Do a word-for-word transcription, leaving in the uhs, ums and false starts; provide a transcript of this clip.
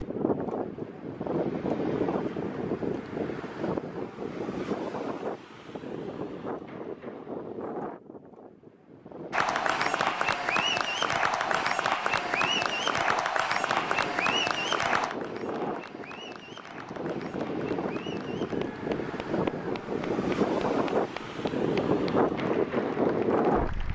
(no speech)